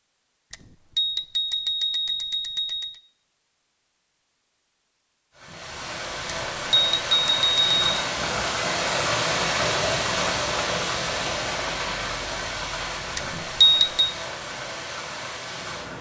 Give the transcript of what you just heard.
(no speech)